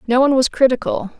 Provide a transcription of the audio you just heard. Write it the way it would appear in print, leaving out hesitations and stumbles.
No one was critical.